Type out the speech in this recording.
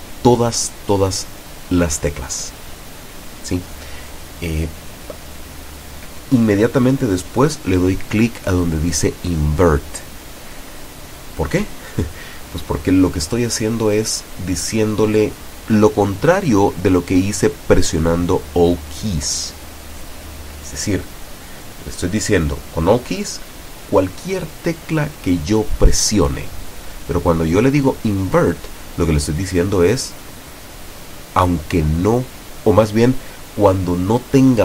todas las teclas, ¿sí? Inmediatamente después le doy clic a donde dice Invert. ¿Por qué? Pues porque lo que estoy haciendo es diciéndole lo contrario de lo que hice presionando All Keys. Es decir, le estoy diciendo con All Keys cualquier tecla que yo presione. Pero cuando yo le digo Invert, lo que le estoy diciendo es, aunque no, o más bien, cuando no tenga